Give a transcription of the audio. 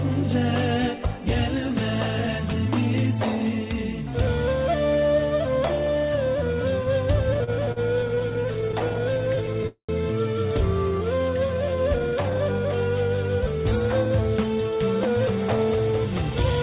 (no speech)